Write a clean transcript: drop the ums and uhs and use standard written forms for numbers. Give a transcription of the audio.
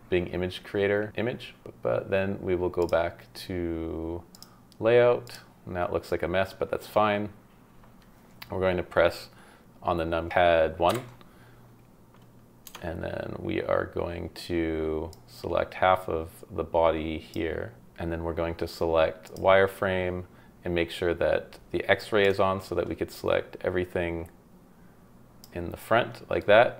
Bing image creator image, but then we will go back to layout. Now it looks like a mess, but that's fine. We're going to press on the numpad 1, and then we are going to select half of the body here, and then we're going to select wireframe and make sure that the X-ray is on so that we could select everything in the front like that.